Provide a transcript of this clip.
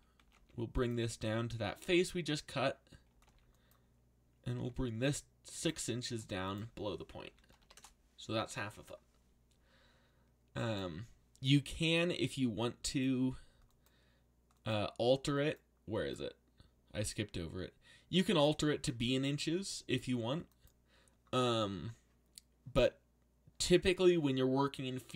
We'll bring this down to that face we just cut. And we'll bring this 6 inches down below the point. So that's 1/2 foot. You can, if you want to, alter it. Where is it? I skipped over it. You can alter it to be in inches if you want. But typically when you're working in